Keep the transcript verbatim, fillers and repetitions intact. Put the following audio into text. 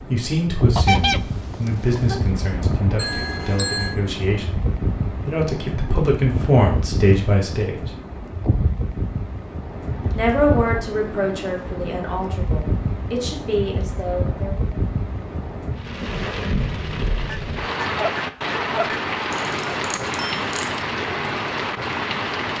You seem to assume when business concerns conduct you for delicate negotiation, it ought to keep the public informed stage by stage. Never a word to reproach her for the unalterable. It should be as though there were no